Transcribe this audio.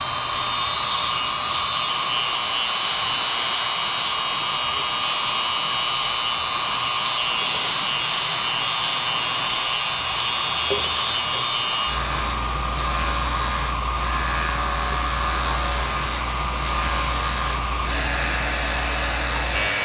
(no speech)